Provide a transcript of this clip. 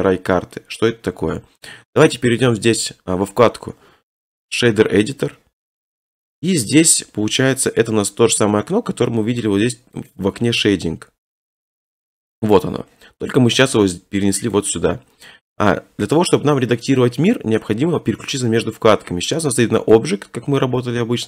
край карты. Что это такое? Давайте перейдем здесь во вкладку Shader Editor. И здесь, получается, это у нас то же самое окно, которое мы видели вот здесь в окне Shading. Вот оно. Только мы сейчас его перенесли вот сюда. Для того, чтобы нам редактировать мир, необходимо переключиться между вкладками. Сейчас он стоит на Object, как мы работали обычно.